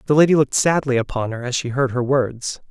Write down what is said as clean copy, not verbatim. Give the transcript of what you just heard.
The lady looked sadly upon her as she heard her words.